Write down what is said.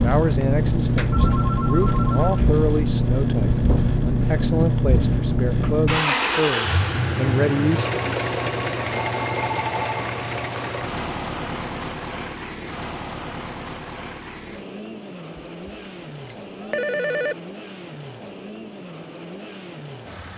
Bowers Annex is finished, roof and all thoroughly snow-tight. An excellent place for spare clothing, furs, and ready-use things.